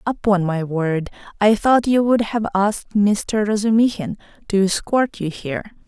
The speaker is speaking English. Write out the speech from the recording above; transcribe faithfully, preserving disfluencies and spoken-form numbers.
Upon my word, I thought you would have asked Mister Razumihin to escort you here.